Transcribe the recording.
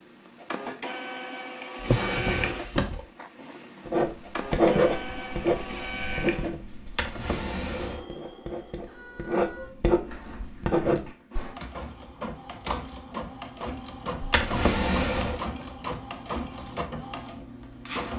(no speech)